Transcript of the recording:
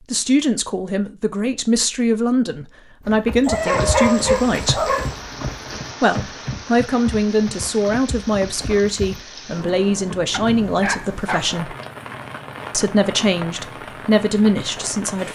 The students call him the Great Mystery of London, and I begin to think the students are right. Well, I've come to England to soar out of my obscurity and blaze into a shining light of the profession. It had never changed, never diminished since I had